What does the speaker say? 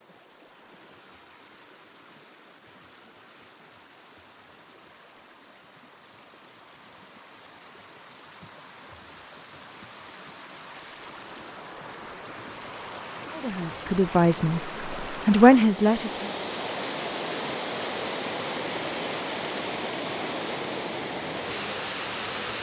Calderhurst could advise me, and when his letter came...